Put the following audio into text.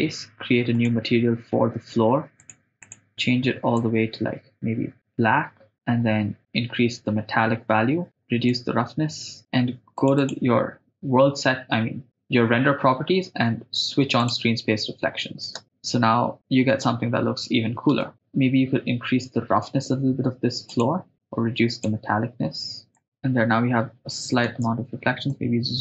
create a new material for the floor, change it all the way to like maybe black, and then increase the metallic value, reduce the roughness, and go to your your render properties and switch on screen space reflections. So now you get something that looks even cooler. Maybe you could increase the roughness a little bit of this floor or reduce the metallicness. And there now we have a slight amount of reflections, maybe